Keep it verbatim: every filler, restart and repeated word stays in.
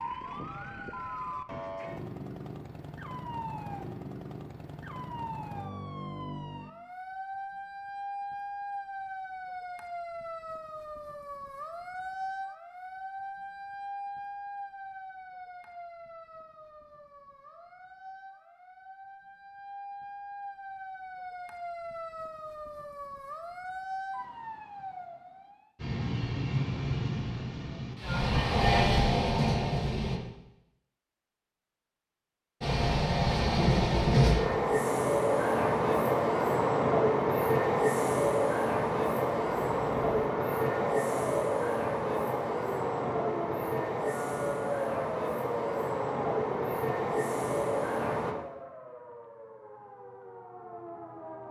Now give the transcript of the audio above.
(no speech)